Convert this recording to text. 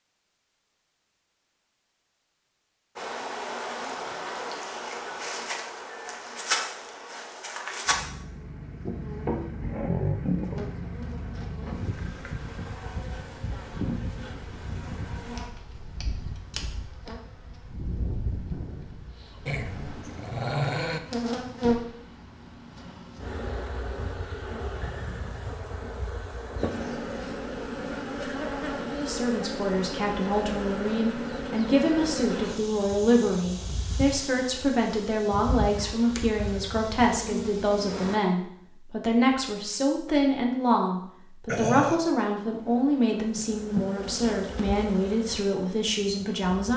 Servants' quarters, Captain Walter Marine, and give him a suit of the royal livery. Their skirts prevented their long legs from appearing as grotesque as did those of the men, but their necks were so thin and long that the ruffles around them only made them seem more absurd. The man waded through it with his shoes and pajamas on.